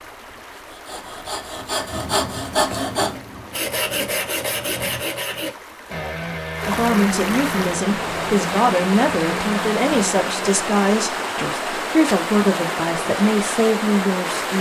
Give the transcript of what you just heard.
Bobby's euphemism, his father never attempted any such disguise. Here's a word of advice that may save you your